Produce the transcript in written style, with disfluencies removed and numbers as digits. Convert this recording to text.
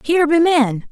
Here be men.